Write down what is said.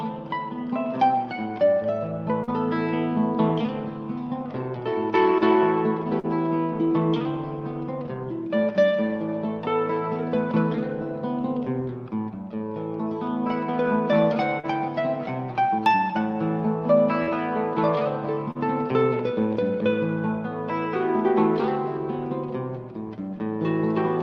(no speech)